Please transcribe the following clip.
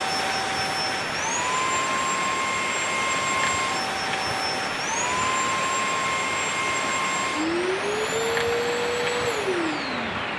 (no speech)